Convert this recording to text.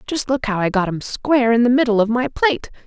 Just look how I got him square in the middle of my plate.